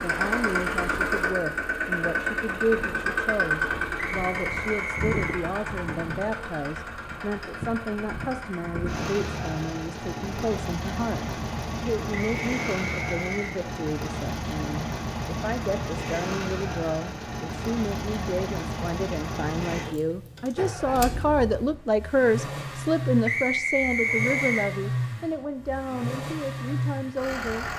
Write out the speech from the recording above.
So I knew how she could work and what she could do if she chose, while that she had stood at the altar and been baptized meant that something not customary with the Bates family was taking place in her heart. It made me think of the Wing of Victory this afternoon. If I get this darling little girl, will she make me big and splendid and fine like you? I just saw a car that looked like hers slip in the fresh sand at the river levee, and it went down and 2 or 3 times over.